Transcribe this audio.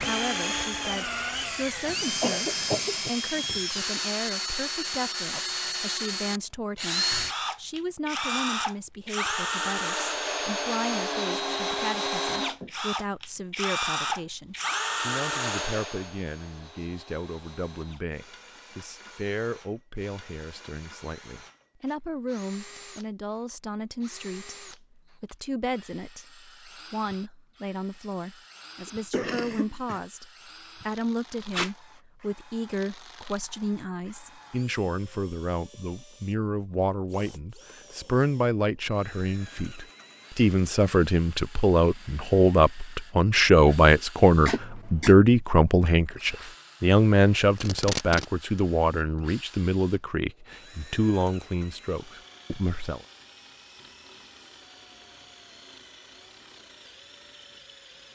However, she said, "Your servant, sir," and curtsied with an air of perfect deference as she advanced toward him. She was not the woman to misbehave toward her betters, and fly in the face of the catechism without severe provocation. He mounted to the parapet again and gazed out over Dublin Bay, his fair oak-pale hair stirring slightly. An upper room in a dull Stoniton street, with 2 beds in it, one laid on the floor. As Mr. Irwin paused, Adam looked at him with eager, questioning eyes. Inshore and further out, the mirror of water whitened, spurned by light-shod hurrying feet. It even suffered him to pull out and hold up on show by its corner a dirty, crumpled handkerchief. The young man shoved himself backwards through the water and reached the middle of the creek in 2 long, clean strokes. Marcella.